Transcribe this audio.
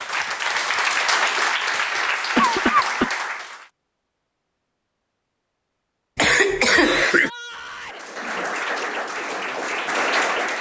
(no speech)